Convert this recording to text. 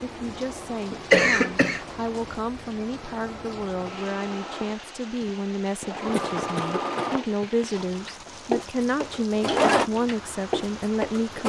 If you just say, "Come," I will come from any part of the world where I may chance to be when the message reaches me. With no visitors. But cannot you make just one exception and let me come?